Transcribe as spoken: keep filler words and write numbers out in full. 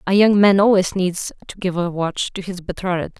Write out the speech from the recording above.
A young man always needs to give a watch to his betrothed.